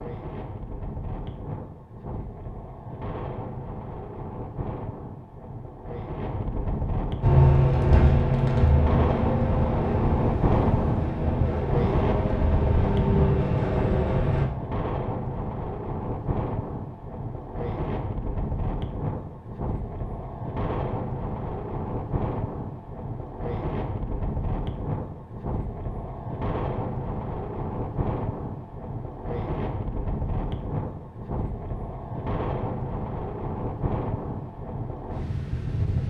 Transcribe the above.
(no speech)